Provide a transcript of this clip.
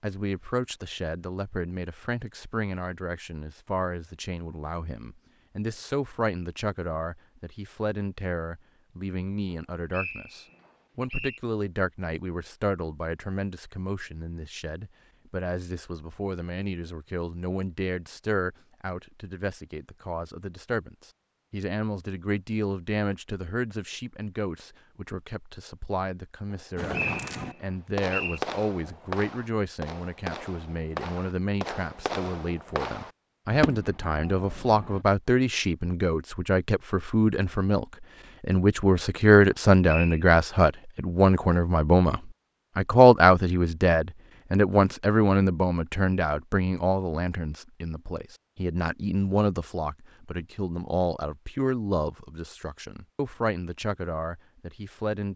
As we approached the shed, the leopard made a frantic spring in our direction as far as the chain would allow him, and this so frightened the chaukidar that he fled in terror, leaving me in utter darkness. One particularly dark night we were startled by a tremendous commotion in this shed, but as this was before the man-eaters were killed, no one dared stir out to investigate the cause of the disturbance. These animals did a great deal of damage to the herds of sheep and goats, which were kept to supply the commissariat, and there was always great rejoicing when a capture was made in one of the many traps that were laid for them. I happened at the time to have a flock of about 30 sheep and goats, which I kept for food and for milk, and which were secured at sundown in a grass hut at one corner of my boma. I called out that he was dead, and at once everyone in the boma turned out, bringing all the lanterns in the place. He had not eaten one of the flock, but had killed them all out of pure love of destruction. So frightened the chaukidar that he fled in